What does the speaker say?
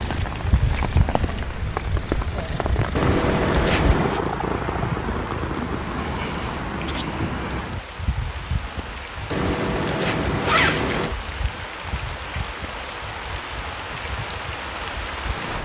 (no speech)